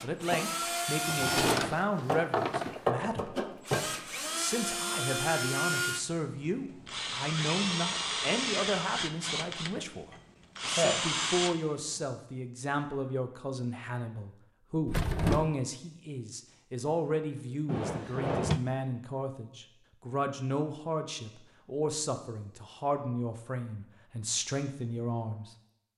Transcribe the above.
At length, making a profound reverence, "Madam, since I have had the honor to serve you, I know not any other happiness that I can wish for. Set before yourself the example of your cousin Hannibal, who, young as he is already viewed as the greatest man in Carthage. Grudge no hardship or suffering to harden your frame and strengthen your arms.